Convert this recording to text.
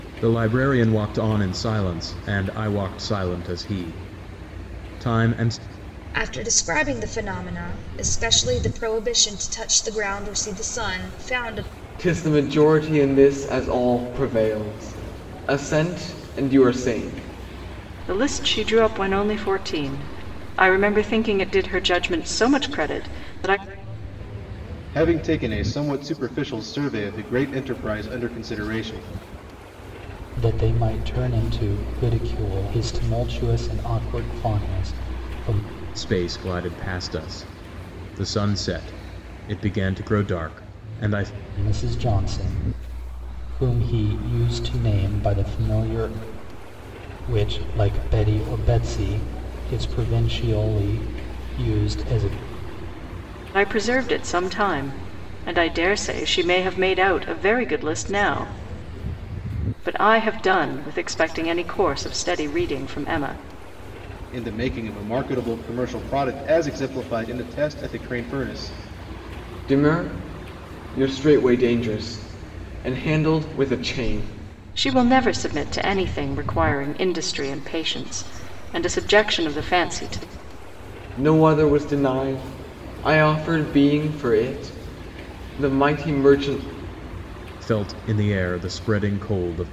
The librarian walked on in silence, and I walked silent as he. After describing the phenomena, especially the prohibition to touch the ground or see the sun, found 'tis the majority in this as all prevails. Assent, and you are sane. The list she drew up when only 14. I remember thinking it did her judgment so much credit that Having taken a somewhat superficial survey of the great enterprise under consideration, that they might turn into ridicule his tumultuous and awkward fondness. Space glided past us. The sun set. It began to grow dark, and Mrs. Johnson, whom he used to name by the familiar, which, like Betty or Betsy, is provincially used as a... I preserved it some time, and I dare say she may have made out a very good list now. But I have done with expecting any course of steady reading from Emma. In the making of a marketable commercial product as exemplified in the test at the Crane Furnace. Demure, you're straightway dangerous, and handled with a chain. She will never submit to anything requiring industry and patience, and a subjection of the fancy to... No other was denied. I offered being for it. The mighty merchant felt in the air the spreading cold of